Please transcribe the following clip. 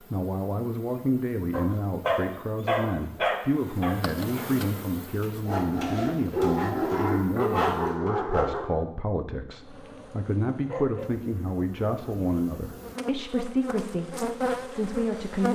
Now while I was walking daily in and out great crowds of men, few of whom had any freedom from the cares of men, and many of whom were even more of the worst pest called politics, I could not be quit of thinking how we jostle one another. Wish for secrecy, since we are to